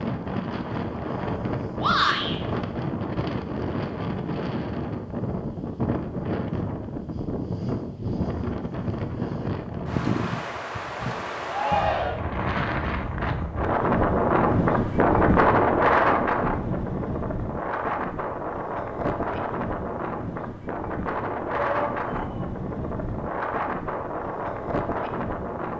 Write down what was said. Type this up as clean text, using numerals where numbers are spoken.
Why?